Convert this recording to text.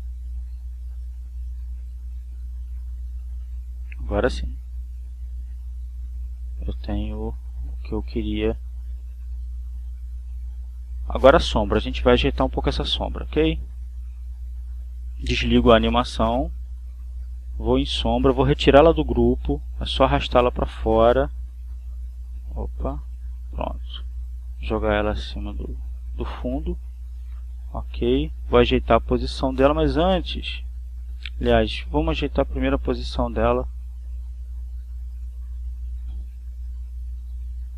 Agora sim. Eu tenho o que eu queria. Agora a sombra. A gente vai ajeitar um pouco essa sombra, ok? Desligo a animação. Vou em sombra. Vou retirá-la do grupo. É só arrastá-la para fora. Opa. Pronto. Jogar ela acima do fundo. Ok. Vou ajeitar a posição dela, mas antes... Aliás, vamos ajeitar a primeira posição dela.